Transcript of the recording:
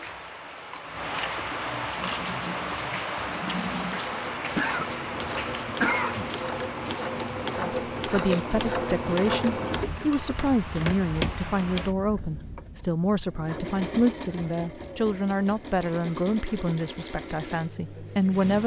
As for the emphatic declaration, he was surprised in nearing it to find the door open, still more surprised to find Liz sitting there. Children are not better than grown people in this respect, I fancy, and whenever